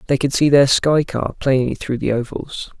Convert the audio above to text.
They could see their sky car plainly through the ovals.